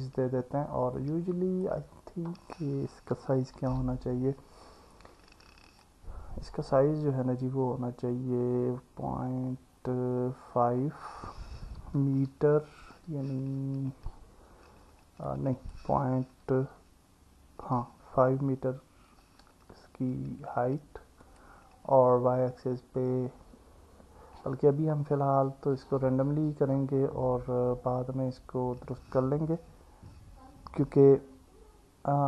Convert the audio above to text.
दे देते हैं। और यूजुअली आई थिंक इसका साइज़ क्या होना चाहिए, इसका साइज़ जो है ना जी वो होना चाहिए 0.5 मीटर, यानी नहीं 5 मीटर इसकी हाइट, और वाई एक्सिस पे, बल्कि अभी हम फ़िलहाल तो इसको रेंडमली करेंगे और बाद में इसको दुरुस्त कर लेंगे, क्योंकि